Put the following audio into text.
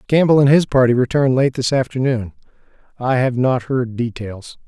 Campbell and his party returned late this afternoon. I have not heard details.